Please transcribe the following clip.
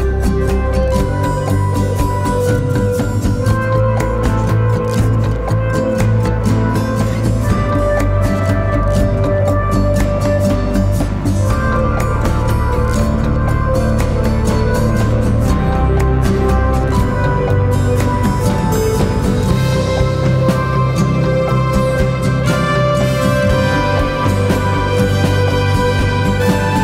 (no speech)